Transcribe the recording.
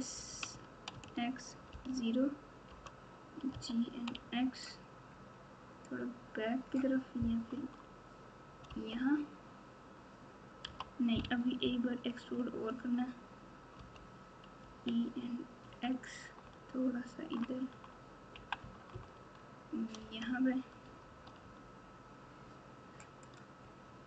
x0 GNX थोड़ा back की तरफ या फिर यहाँ नहीं, अभी एक बार एक्सट्रूड और करना है। ENX थोड़ा सा इधर यहाँ पे